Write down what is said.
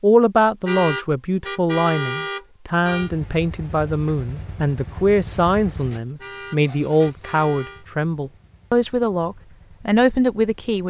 All about the lodge were beautiful linings, tanned and painted by the moon, and the queer signs on them made the old coward tremble. Closed with a lock, and opened it with a key which